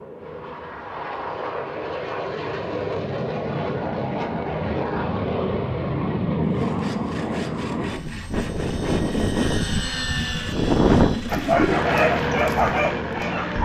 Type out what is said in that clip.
(no speech)